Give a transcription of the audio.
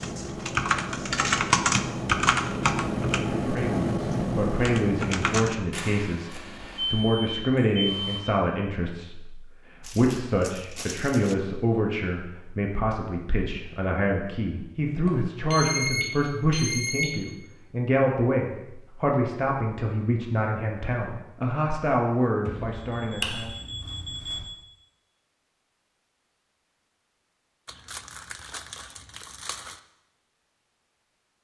or preludes in fortunate cases to more discriminating and solid interests. With such, the tremulous overture may possibly pitch on a higher key. He threw his charge into the first bushes he came to, and galloped away, hardly stopping till he reached Nottingham town. A hostile word by starting a town.